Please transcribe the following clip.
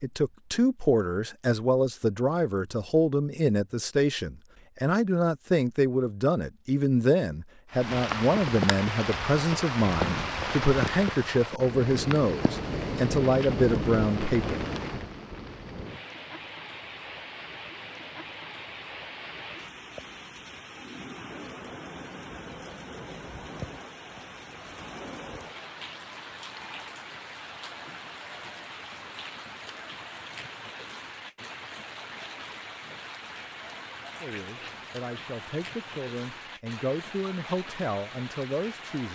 It took 2 porters as well as the driver to hold him in at the station, and I do not think they would have done it, even then, had not one of the men had the presence of mind to put a handkerchief over his nose and to light a bit of brown paper. That I shall take the children and go to an hotel until those cheeses